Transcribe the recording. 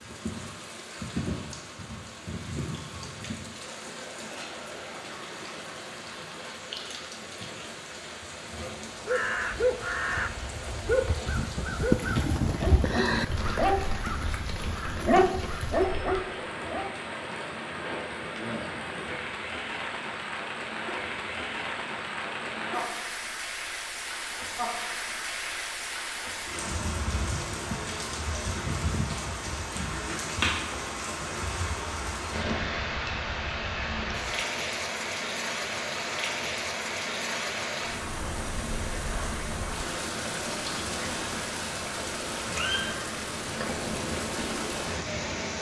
(no speech)